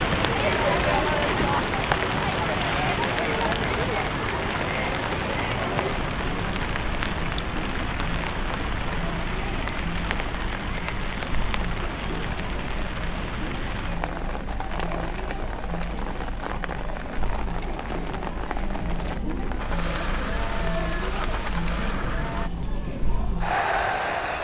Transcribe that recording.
(no speech)